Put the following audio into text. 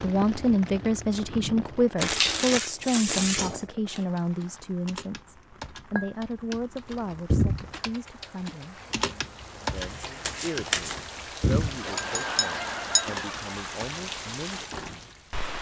Wanton and vigorous vegetation quivered, full of strength and intoxication around these two innocents, and they uttered words of love which set the trees to trembling. Then, irritated, though he was so small and becoming almost menacing,